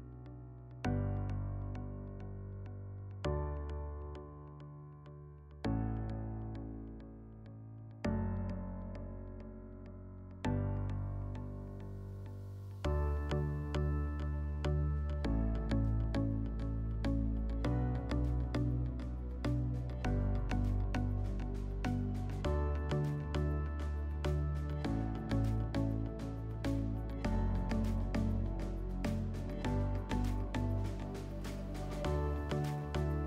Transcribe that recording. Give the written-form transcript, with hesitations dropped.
(no speech)